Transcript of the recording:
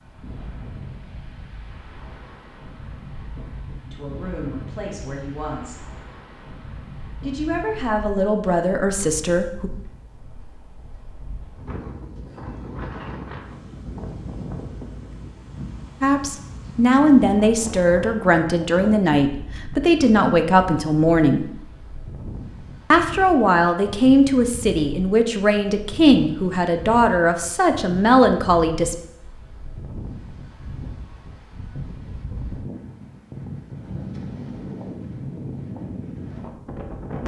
To a room or place where he was. Did you ever have a little brother or sister who... Perhaps now and then they stirred or grunted during the night, but they did not wake up until morning. After a while they came to a city in which reigned a king who had a daughter of such a melancholy disposition.